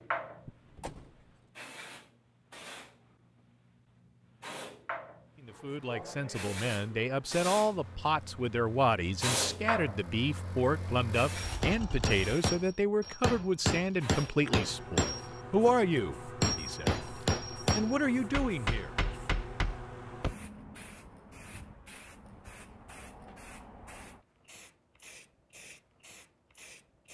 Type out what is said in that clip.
The food like sensible men, they upset all the pots with their waddies and scattered the beef, pork, plum duff, and potatoes so that they were covered with sand and completely spoiled. "Who are you?" he said. "And what are you doing here?"